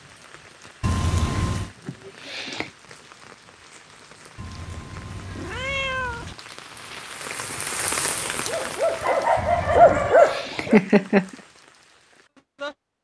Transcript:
(no speech)